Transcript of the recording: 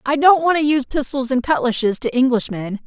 I don't want to use pistols and cutlasses to Englishmen.